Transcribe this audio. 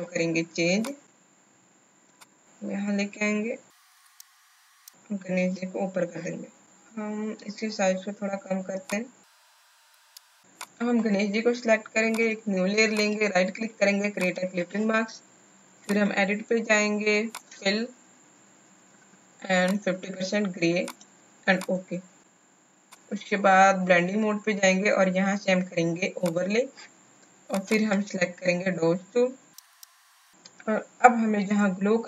करेंगे चेंज, यहाँ लेके आएंगे, गणेश जी को ऊपर कर देंगे। हम इसकी साइज को थोड़ा कम करते हैं। अब हम गणेश जी को सिलेक्ट करेंगे, एक न्यू लेयर लेंगे, राइट क्लिक करेंगे, क्रिएट अ क्लिपिंग मास्क, फिर हम एडिट पे जाएंगे, fill and 50% grey and okay. उसके बाद ब्लेंडिंग मोड पे जाएंगे और यहाँ से हम करेंगे ओवरले और फिर हम सिलेक्ट करेंगे डॉट्स टूल। और अब हमें जहाँ ग्लो